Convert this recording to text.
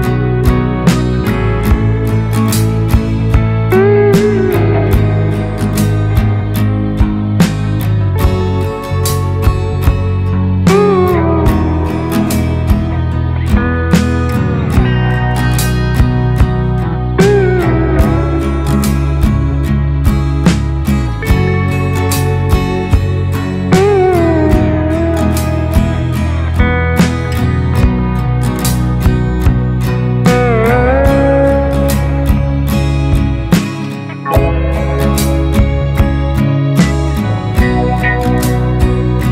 (no speech)